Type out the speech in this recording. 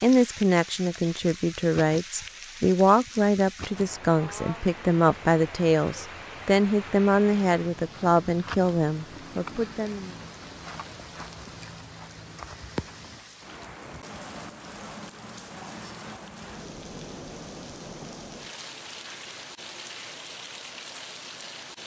In this connection of contributor rights, we walk right up to the skunks and pick them up by the tails, then hit them on the head with a club and kill them, or put them in the